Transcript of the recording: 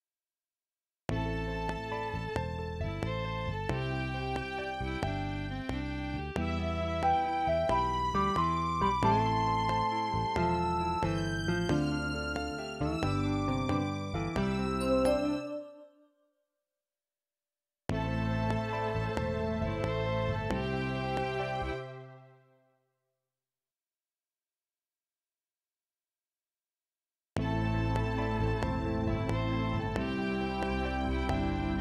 (no speech)